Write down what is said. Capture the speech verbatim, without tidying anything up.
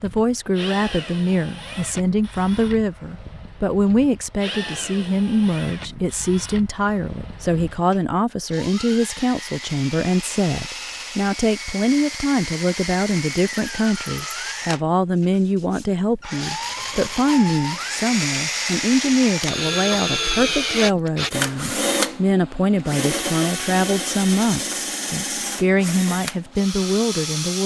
The voice grew rapidly nearer, ascending from the river, but when we expected to see him emerge, it ceased entirely. So he called an officer into his council chamber and said, "Now take plenty of time to look about in the different countries. Have all the men you want to help you, but find me, somewhere, an engineer that will lay out a perfect railroad line." Men appointed by this colonel traveled some months, fearing he might have been bewildered in the